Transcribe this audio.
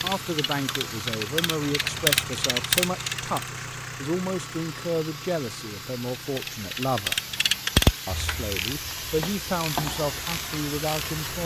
After the banquet was over, Marie expressed herself so much touched as almost to incur the jealousy of her more fortunate lover. Slowly, for he found himself actually without employment.